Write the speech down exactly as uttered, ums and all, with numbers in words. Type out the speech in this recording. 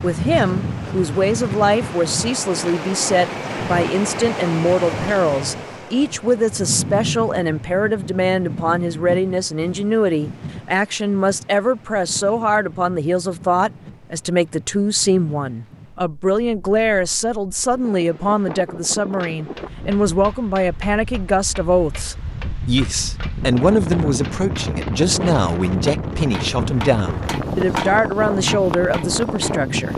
With him, whose ways of life were ceaselessly beset by instant and mortal perils, each with its especial and imperative demand upon his readiness and ingenuity, action must ever press so hard upon the heels of thought as to make the two seem one. A brilliant glare settled suddenly upon the deck of the submarine and was welcomed by a panicky gust of oaths. Yes, and one of them was approaching it just now when Jack Penny shot him down. It had darted around the shoulder of the superstructure.